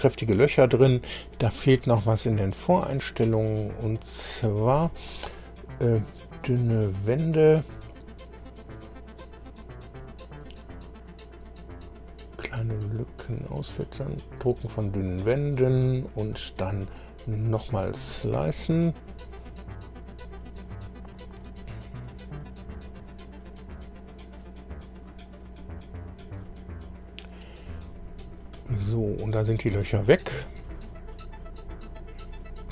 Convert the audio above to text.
kräftige Löcher drin. Da fehlt noch was in den Voreinstellungen, und zwar dünne Wände, kleine Lücken ausfiltern, Drucken von dünnen Wänden und dann nochmal slicen. So, und da sind die Löcher weg.